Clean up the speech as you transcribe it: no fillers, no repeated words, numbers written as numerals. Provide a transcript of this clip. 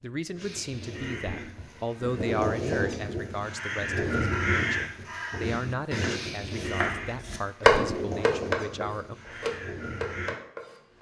The reason would seem to be that, although they are inert as regards the rest of physical nature, they are not inert as regards that part of physical nature which our